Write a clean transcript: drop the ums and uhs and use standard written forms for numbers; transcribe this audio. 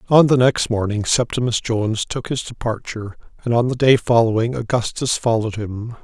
On the next morning Septimus Jones took his departure, and on the day following Augustus followed him.